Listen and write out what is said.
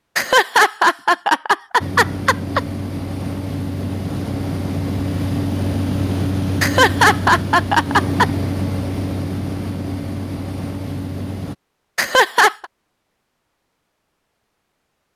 (no speech)